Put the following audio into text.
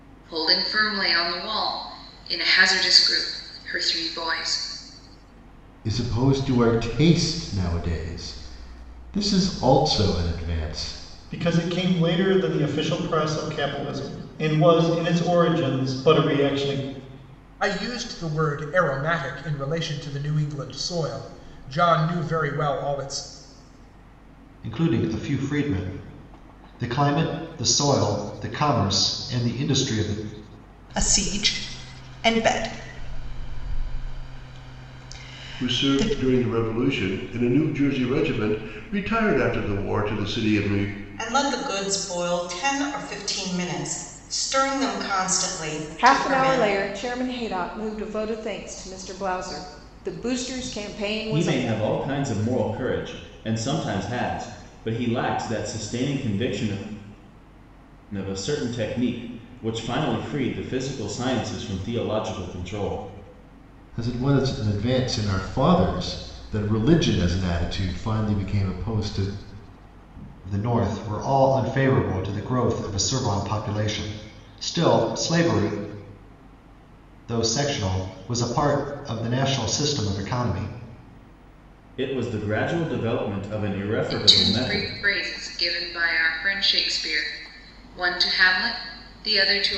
holding firmly on the wall, in a hazardous group, her 3 boys. Is opposed to our taste nowadays. This is also an advance. Because it came later than the official press of capitalism, and was, in its origins, but a reaction. I used the word aromatic in relation to the New England soil. John knew very well all its... including a few freedmen. The climate, the soil, the commerce, and the industry of the... a siege, and bed. Who served during the Revolution in a New Jersey regiment, retired after the war to the city of New York. And let the goods boil 10 or 15 minutes, stirring them constantly. Half an hour later, Chairman Haydock moved a vote of thanks to Mr. Blauser. The boosters' campaign was... He may have all kinds of moral courage, and sometimes has, but he lacks that sustaining conviction of a certain technique which finally freed the physical sciences from theological control. As it was an advance in our fathers that religion as an attitude finally became opposed to the North, were all unfavorable to the growth of a servile population. Still, slavery, though sectional, was a part of the national system of economy. It was the gradual development of an irreformable method. 2 great phrases given by our friend Shakespeare, one to Hamlet, the other to